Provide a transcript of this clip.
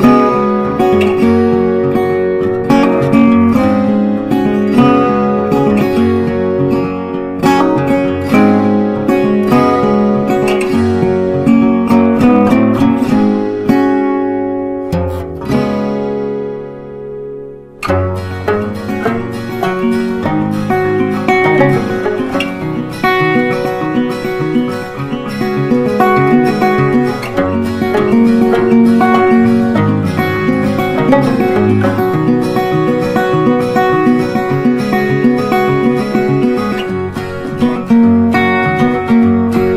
(no speech)